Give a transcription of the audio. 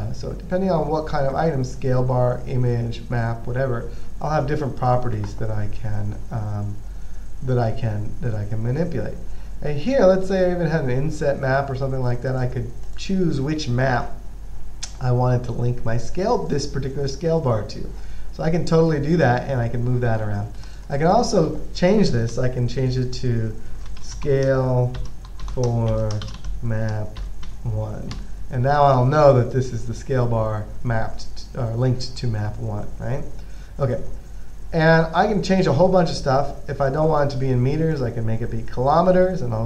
So depending on what kind of item, scale bar, image, map, whatever, I'll have different properties that I can manipulate. And here, let's say I even had an inset map or something like that. I could choose which map I wanted to link this particular scale bar to. So I can totally do that, and I can move that around. I can also change this. I can change it to scale for map 1. And now I'll know that this is the scale bar linked to map 1, right? Okay. And I can change a whole bunch of stuff. If I don't want it to be in meters, I can make it be kilometers, and I'll